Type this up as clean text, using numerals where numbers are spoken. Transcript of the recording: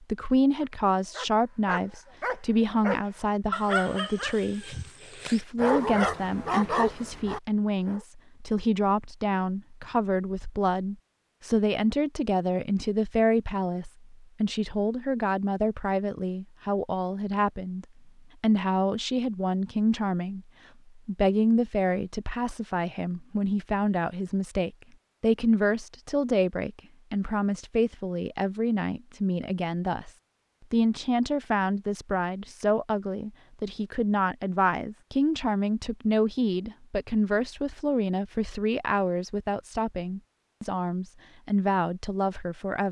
The queen had caused sharp knives to be hung outside the hollow of the tree. He flew against them and cut his feet and wings, till he dropped down, covered with blood. So they entered together into the fairy palace, and she told her godmother privately how all had happened, and how she had won King Charming, begging the fairy to pacify him when he found out his mistake. They conversed till daybreak, and promised faithfully every night to meet again thus. The enchanter found this bride so ugly that he could not advise. King Charming took no heed, but conversed with Florina for 3 hours without stopping his arms, and vowed to love her forever.